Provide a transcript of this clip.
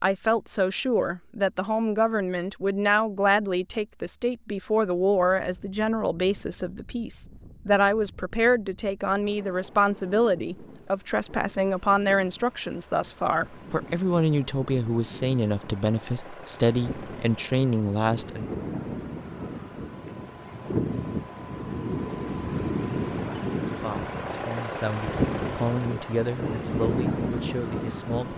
I felt so sure that the home government would now gladly take the state before the war as the general basis of the peace, that I was prepared to take on me the responsibility of trespassing upon their instructions thus far. For everyone in Utopia who was sane enough to benefit, study, and training last and sounded, calling them together, and slowly but surely his small